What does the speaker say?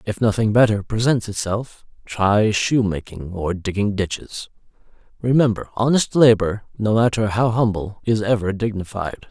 If nothing better presents itself, try shoemaking or digging ditches. Remember, honest labor, no matter how humble, is ever dignified.